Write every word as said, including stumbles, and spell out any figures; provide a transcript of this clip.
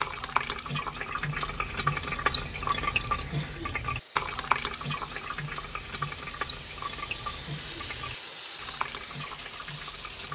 (no speech)